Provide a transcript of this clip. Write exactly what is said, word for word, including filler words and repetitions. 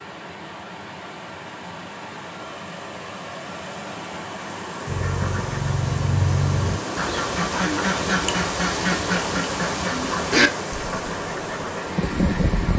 (no speech)